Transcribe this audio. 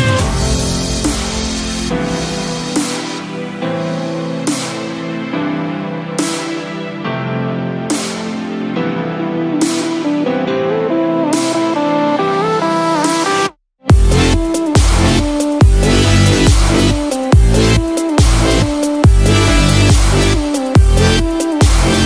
(no speech)